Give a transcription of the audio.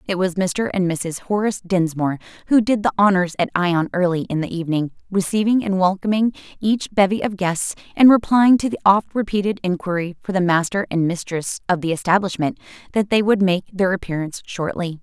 It was Mr. and Mrs. Horace Dinsmore who did the honors at Ion early in the evening, receiving and welcoming each bevy of guests and replying to the oft-repeated inquiry for the master and mistress of the establishment that they would make their appearance shortly.